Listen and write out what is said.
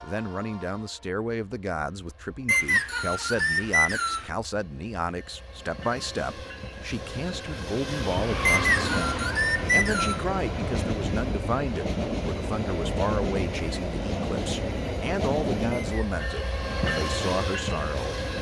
Then running down the stairway of the gods with tripping feet, Chalcedony Onyx, step by step, she cast her golden ball across the sky. And then she cried because there was none to find it, for the thunder was far away chasing the eclipse. And all the gods lamented when they saw her sorrow.